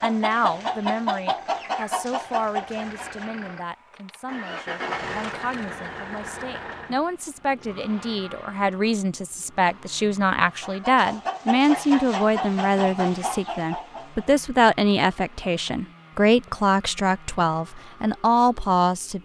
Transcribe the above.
And now, the memory has so far regained its dominion that, in some measure, I am cognizant of my state. No one suspected, indeed, or had reason to suspect, that she was not actually dead. The man seemed to avoid them rather than to seek them, but this without any affectation. Great clock struck 12, and all paused to